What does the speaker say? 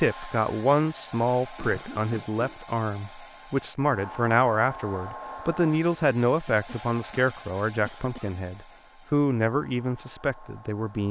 Tip got one small prick on his left arm, which smarted for an hour afterward, but the needles had no effect upon the Scarecrow or Jack Pumpkinhead, who never even suspected they were being